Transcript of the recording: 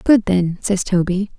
Good then, says Toby.